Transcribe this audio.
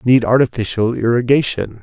need artificial irrigation.